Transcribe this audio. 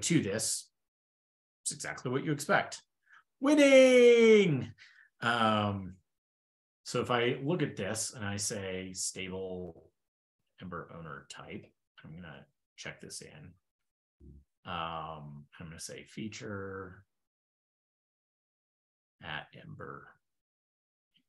to this, it's exactly what you expect. Winning! So if I look at this and I say stable Ember owner type, I'm going to check this in. I'm going to say feature at Ember